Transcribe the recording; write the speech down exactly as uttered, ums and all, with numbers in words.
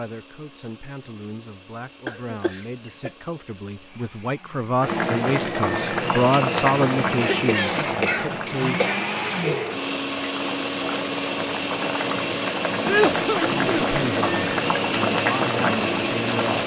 Either coats and pantaloons of black or brown, made to sit comfortably, with white cravats and waistcoats, broad, solid-looking shoes, and thick-toed...